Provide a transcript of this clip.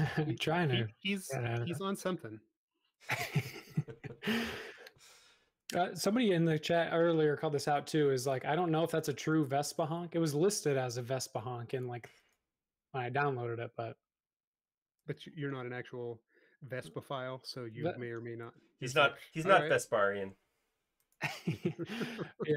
I'm trying to. He's on something. Somebody in the chat earlier called this out too. Is like, I don't know if that's a true Vespa honk. It was listed as a Vespa honk in like when I downloaded it, but you're not an actual Vespa file, so you may or may not. He's not Vesparian. Yeah.